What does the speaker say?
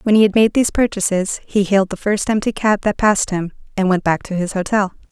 When he had made these purchases, he hailed the first empty cab that passed him and went back to his hotel.